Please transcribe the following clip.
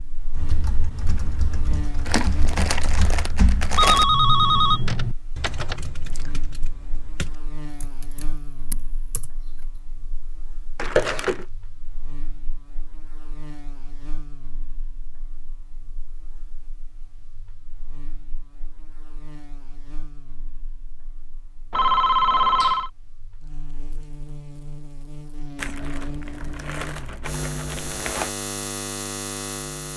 (no speech)